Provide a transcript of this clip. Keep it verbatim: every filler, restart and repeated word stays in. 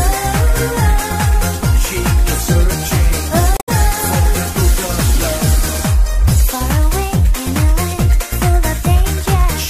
(no speech)